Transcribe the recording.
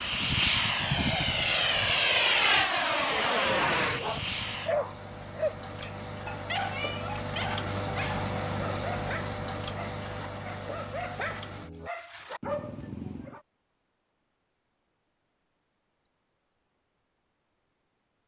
(no speech)